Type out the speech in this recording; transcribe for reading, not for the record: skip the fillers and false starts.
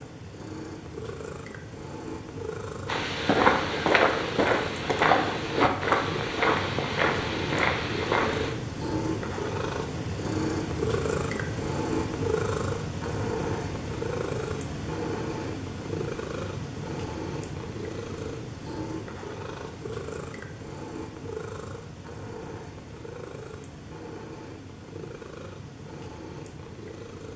(no speech)